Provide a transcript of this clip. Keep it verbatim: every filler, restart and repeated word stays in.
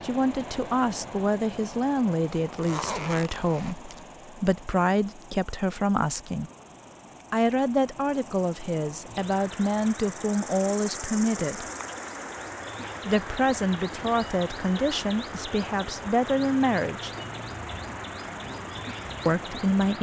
He wanted to ask whether his landlady at least were at home, but pride kept her from asking. I read that article of his about men to whom all is permitted. The present betrothed condition is perhaps better than marriage. Worked in my